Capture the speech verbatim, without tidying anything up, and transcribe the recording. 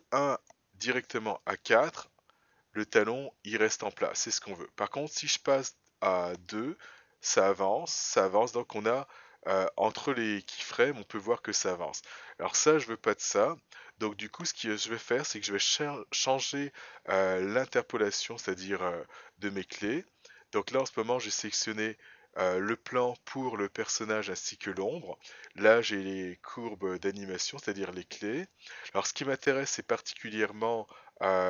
un directement à quatre, le talon il reste en place, c'est ce qu'on veut. Par contre, si je passe à deux, ça avance, ça avance, donc on a euh, entre les keyframes, on peut voir que ça avance. Alors ça, je veux pas de ça, donc du coup, ce que je vais faire, c'est que je vais ch changer euh, l'interpolation, c'est-à-dire euh, de mes clés. Donc là, en ce moment, j'ai sélectionné euh, le plan pour le personnage ainsi que l'ombre. Là, j'ai les courbes d'animation, c'est-à-dire les clés. Alors, ce qui m'intéresse, c'est particulièrement euh,